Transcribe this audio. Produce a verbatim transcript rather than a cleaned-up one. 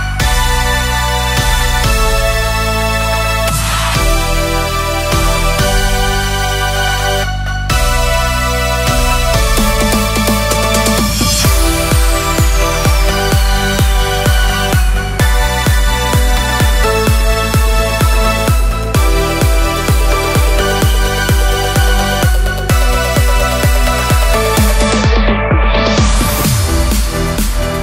(no speech)